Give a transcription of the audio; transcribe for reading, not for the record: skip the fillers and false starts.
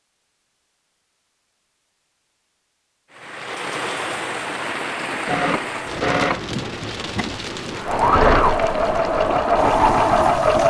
(no speech)